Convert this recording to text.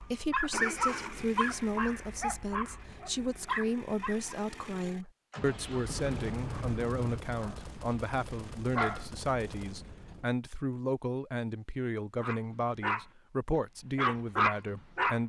If he persisted through these moments of suspense, she would scream or burst out crying. Experts were sending on their own account, on behalf of learned societies, and through local and imperial governing bodies, reports dealing with the matter, and